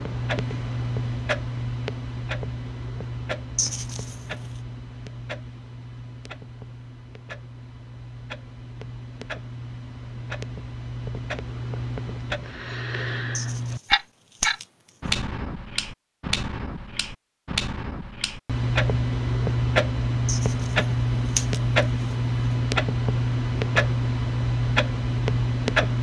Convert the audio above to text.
(no speech)